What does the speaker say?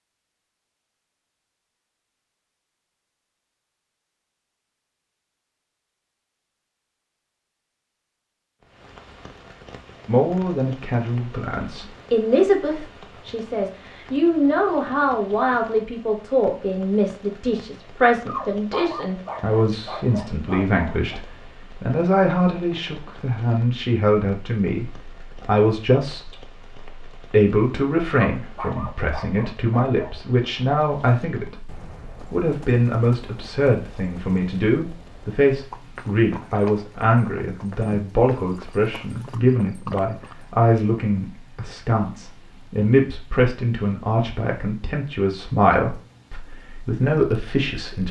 More than a casual glance. Elizabeth, she says, you know how wildly people talk in Miss Letitia's present condition. I was instantly vanquished, and as I heartily shook the hand she held out to me, I was just able to refrain from pressing it to my lips, which, now I think of it, would have been a most absurd thing for me to do. The face reeked. I was angry at the diabolical expression given it by eyes looking askance, and lips pressed into an arch by a contemptuous smile, with no officious